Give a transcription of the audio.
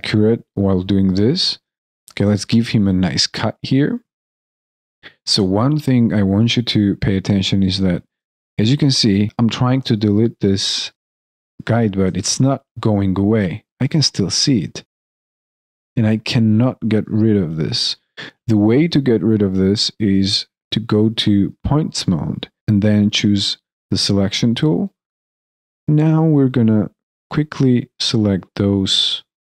accurate while doing this. Okay, let's give him a nice cut here. So one thing I want you to pay attention is that, as you can see, I'm trying to delete this guide, but it's not going away. I can still see it. And I cannot get rid of this. The way to get rid of this is to go to points mode and then choose the selection tool. Now we're going to quickly select those